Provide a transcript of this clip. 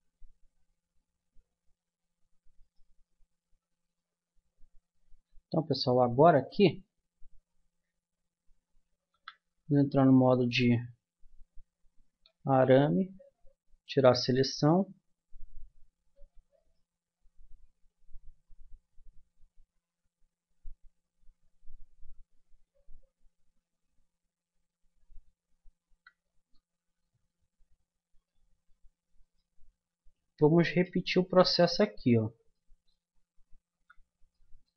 Então, pessoal, agora aqui, vou entrar no modo de arame, tirar a seleção. Vamos repetir o processo aqui, ó.